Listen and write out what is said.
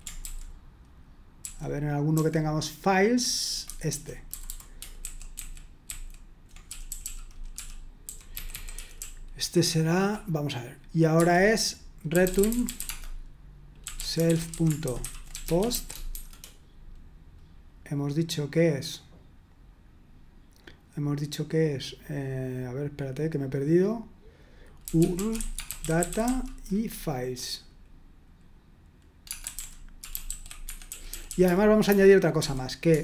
A ver, en alguno que tengamos files, este. Este será, vamos a ver, y ahora es return self.post. Hemos dicho que es, a ver, espérate que me he perdido, URL, data y files. Y además vamos a añadir otra cosa más, que